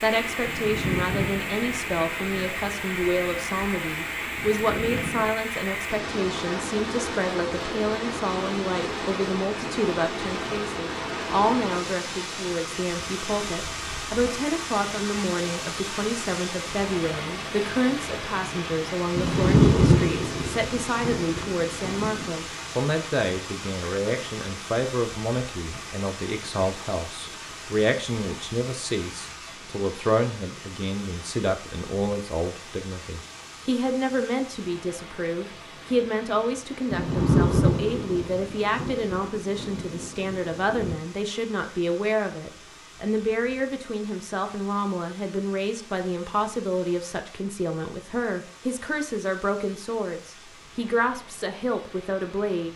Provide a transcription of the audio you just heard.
That expectation, rather than any spell from the accustomed wail of psalmody, was what made silence and expectation seem to spread like a paling, solemn light over the multitude of upturned faces, all now directed towards the empty pulpit. About 10 o'clock on the morning of the 27th of February, the currents of passengers along the Florentine streets set decidedly towards San Marco. From that day began a reaction in favour of monarchy and of the exiled house, reaction which never ceased till the throne had again been set up in all its old dignity. He had never meant to be disapproved. He had meant always to conduct himself so ably that if he acted in opposition to the standard of other men, they should not be aware of it. And the barrier between himself and Romola had been raised by the impossibility of such concealment with her. His curses are broken swords. He grasps a hilt without a blade.